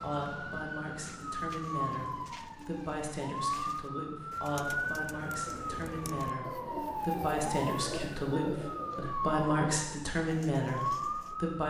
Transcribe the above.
Awed by Mark's determined manner, the bystanders kept aloof. Awed by Mark's determined manner, the bystanders kept aloof. By Mark's determined manner, the